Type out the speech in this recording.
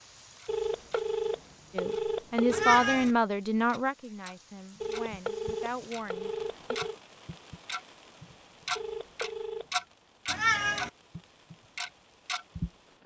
And his father and mother did not recognize him when, without warning,